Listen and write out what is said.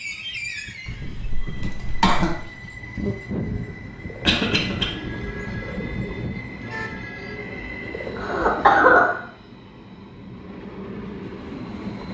(no speech)